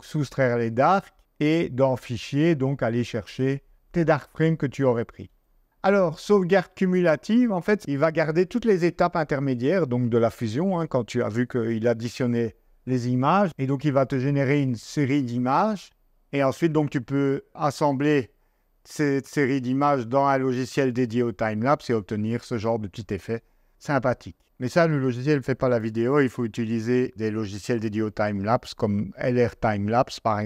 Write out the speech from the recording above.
soustraire les darks et dans Fichier, donc aller chercher tes dark frames que tu aurais pris. Alors, sauvegarde cumulative, en fait, il va garder toutes les étapes intermédiaires, donc de la fusion, quand tu as vu qu'il additionnait les images, et donc il va te générer une série d'images, et ensuite, donc, tu peux assembler cette série d'images dans un logiciel dédié au timelapse et obtenir ce genre de petit effet sympathique. Mais ça, le logiciel ne fait pas la vidéo, il faut utiliser des logiciels dédiés au timelapse, comme LR Timelapse, par exemple.